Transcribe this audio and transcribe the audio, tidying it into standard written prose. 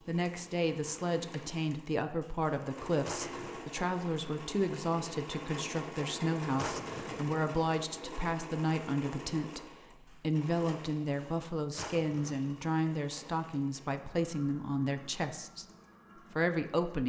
The next day, the sledge attained the upper part of the cliffs. The travelers were too exhausted to construct their snow house and were obliged to pass the night under the tent, enveloped in their buffalo skins and drying their stockings by placing them on their chests. For every opening